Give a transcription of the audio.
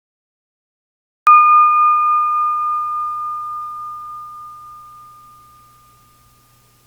(no speech)